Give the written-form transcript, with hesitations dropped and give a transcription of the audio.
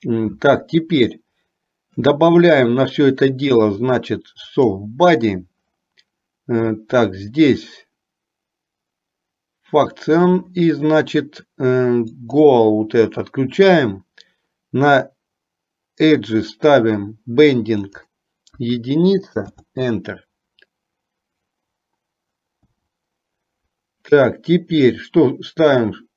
Так, теперь добавляем на все это дело, значит, soft-body. Так, здесь function и, значит, goal вот этот отключаем. На edge ставим bending единица, Enter. Так, теперь что ставим?